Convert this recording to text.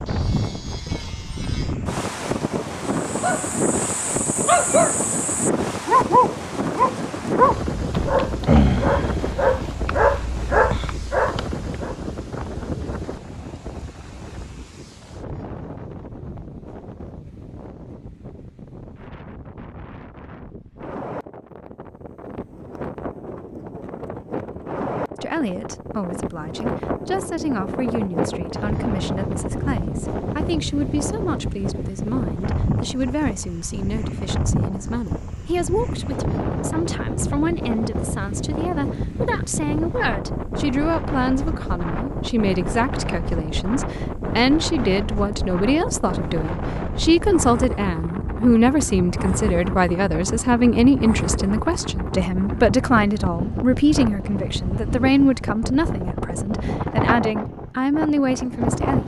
Elliot, always obliging, just setting off for Union Street on commission of Mrs. Clay's. I think she would be so much pleased with his mind that she would very soon see no deficiency in his manner. He has walked with me, sometimes from one end of the sands to the other, without saying a word. She drew up plans of economy, she made exact calculations, and she did what nobody else thought of doing. She consulted Anne, who never seemed considered by the others as having any interest in the question, to him, but declined it all, repeating her conviction that the rain would come to nothing at present, and adding, "I am only waiting for Mr. Elliot."